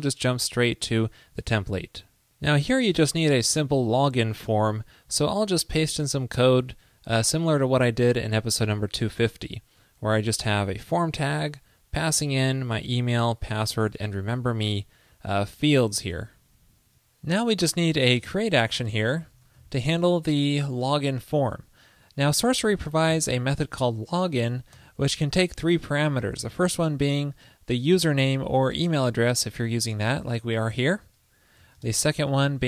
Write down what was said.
just jump straight to the template. Now here you just need a simple login form, so I'll just paste in some code similar to what I did in episode number 250, where I just have a form tag, passing in my email, password, and remember me fields here. Now we just need a create action here to handle the login form. Now Sorcery provides a method called login, which can take 3 parameters. The first one being the username or email address if you're using that, like we are here. The second one being